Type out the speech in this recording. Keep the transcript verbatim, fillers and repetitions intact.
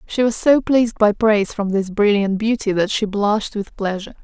She was so pleased by praise from this brilliant beauty that she blushed with pleasure.